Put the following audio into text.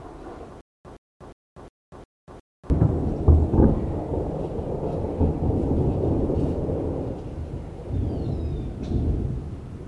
(no speech)